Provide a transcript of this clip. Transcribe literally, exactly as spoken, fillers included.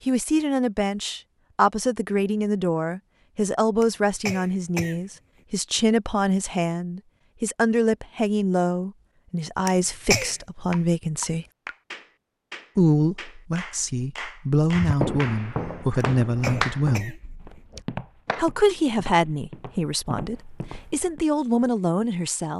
He was seated on a bench, opposite the grating in the door, his elbows resting on his knees, his chin upon his hand, his underlip hanging low, and his eyes fixed upon vacancy. Old, waxy, blown-out woman who had never liked it well. "How could he have had me?" he responded. "Isn't the old woman alone in her cell?